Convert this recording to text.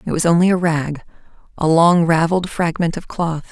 It was only a rag, a long raveled fragment of cloth.